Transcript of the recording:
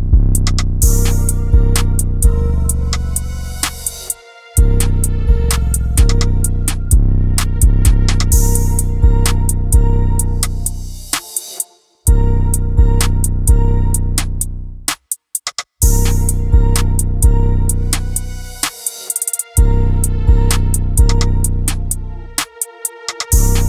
(no speech)